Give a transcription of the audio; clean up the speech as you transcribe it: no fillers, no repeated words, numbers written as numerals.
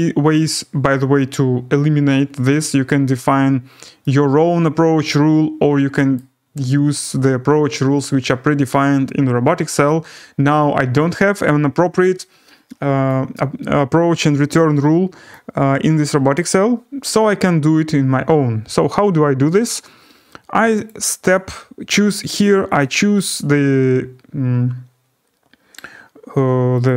ways, by the way, to eliminate this. You can define your own approach rule, or you can use the approach rules which are predefined in RoboticCell. Now I don't have an appropriate approach and return rule in this RoboticCell, so I can do it in my own. So how do I do this? I choose here the